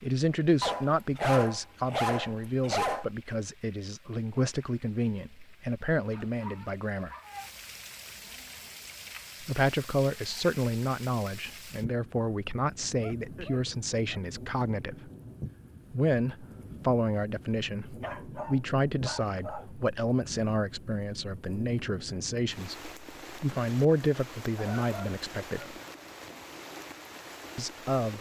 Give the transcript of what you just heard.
It is introduced not because observation reveals it, but because it is linguistically convenient and apparently demanded by grammar. The patch of color is certainly not knowledge, and therefore we cannot say that pure sensation is cognitive. When, following our definition, we try to decide what elements in our experience are of the nature of sensations, we find more difficulty than might have been expected. Of